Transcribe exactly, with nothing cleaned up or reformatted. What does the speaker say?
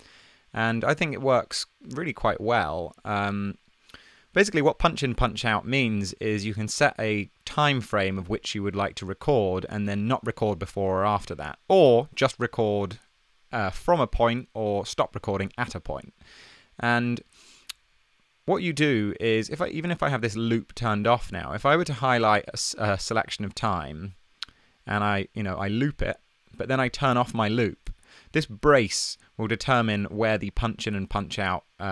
And I think it works really quite well. Um, basically what punch in, punch out means is you can set a time frame of which you would like to record and then not record before or after that. Or just record uh, from a point or stop recording at a point. And what you do is, if I, even if I have this loop turned off now, if I were to highlight a, a selection of time and I, you know, I loop it, but then I turn off my loop, this brace will determine where the punch in and punch out uh,